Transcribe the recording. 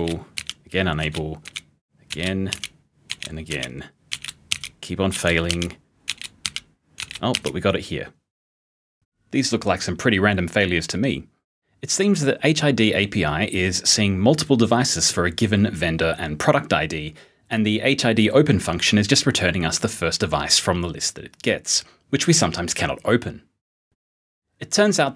again unable, again and again. Keep on failing. Oh, but we got it here. These look like some pretty random failures to me. It seems that HID API is seeing multiple devices for a given vendor and product ID, and the HID open function is just returning us the first device from the list that it gets, which we sometimes cannot open. It turns out